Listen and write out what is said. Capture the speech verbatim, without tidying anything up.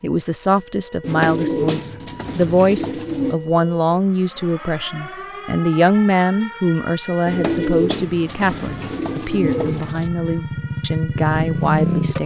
It was the softest of mildest voice, the voice of one long used to oppression, and the young man whom Ursula had supposed to be a Catholic appeared from behind the loom. Guy widely stared.